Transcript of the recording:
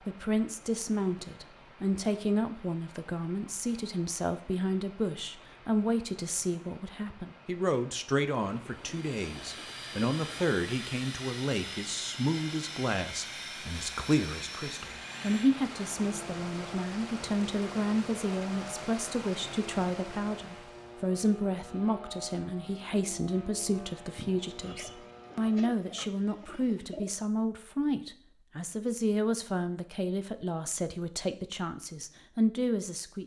The prince dismounted, and taking up one of the garments, seated himself behind a bush and waited to see what would happen. He rode straight on for 2 days, and on the third he came to a lake as smooth as glass and as clear as crystal. When he had dismissed the learned man, he turned to the Grand Vizier and expressed a wish to try the powder. Frozen Breath mocked at him, and he hastened in pursuit of the fugitives. "I know that she will not prove to be some old fright." As the Vizier was firm, the Caliph at last said he would take the chances and do as the